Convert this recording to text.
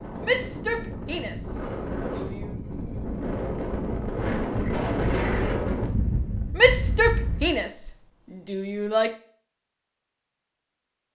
Mr. Penis! Do you? Mr. Penis! Do you like